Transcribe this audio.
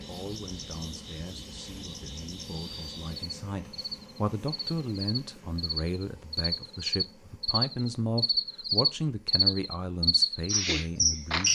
all went downstairs to see what the new boat was like inside, while the doctor leaned on the rail at the back of the ship with a pipe in his mouth, watching the Canary Islands fade away in the blue